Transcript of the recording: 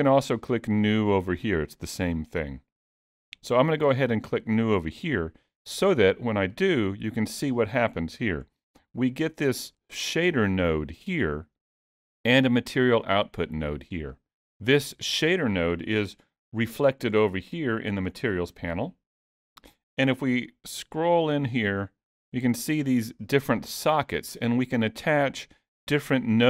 can also click New over here. It's the same thing. So I'm going to go ahead and click New over here so that when I do, you can see what happens here. We get this shader node here and a material output node here. This shader node is reflected over here in the materials panel. And if we scroll in here, you can see these different sockets, and we can attach different nodes